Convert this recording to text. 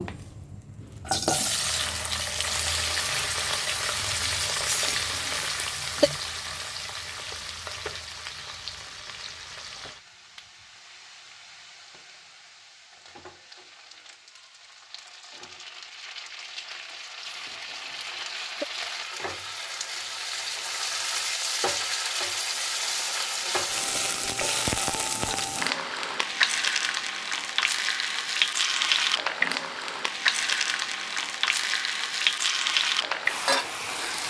(no speech)